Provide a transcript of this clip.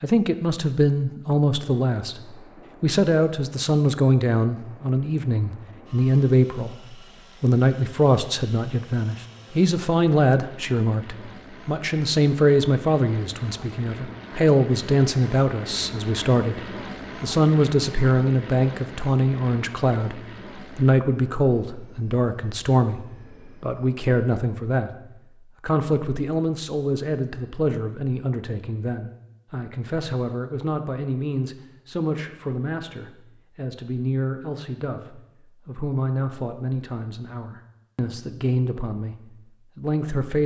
I think it must have been almost the last. We set out as the sun was going down on an evening in the end of April, when the nightly frosts had not yet vanished. "He's a fine lad," she remarked, much in the same phrase my father used when speaking of him. Hail was dancing about us as we started. The sun was disappearing in a bank of tawny orange cloud. The night would be cold and dark and stormy, but we cared nothing for that. A conflict with the elements always added to the pleasure of any undertaking then. I confess, however, it was not by any means so much for the master as to be near Elsie Duff, of whom I now thought many times an hour. That gained upon me. At length her face